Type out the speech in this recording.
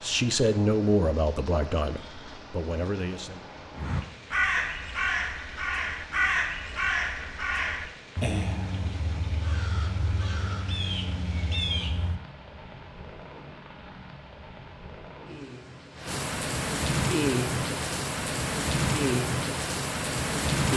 She said no more about the Black Diamond, but whenever they assembled...